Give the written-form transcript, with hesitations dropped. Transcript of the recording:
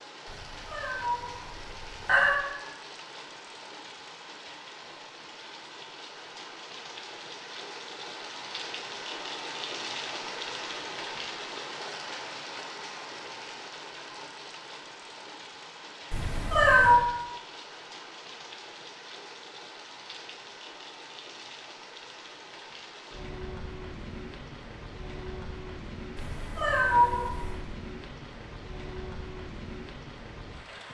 (no speech)